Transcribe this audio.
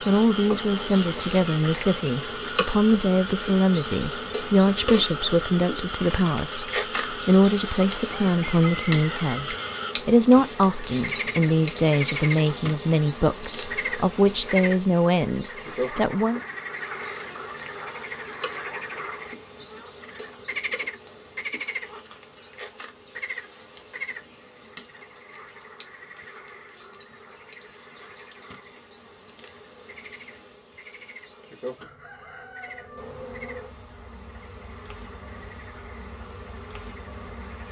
When all these were assembled together in the city, upon the day of the solemnity, the archbishops were conducted to the palace, in order to place the crown upon the king's head. It is not often, in these days of the making of many books, of which there is no end, that one